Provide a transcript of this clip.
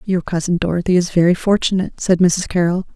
"Your cousin Dorothy is very fortunate," said Mrs. Carroll.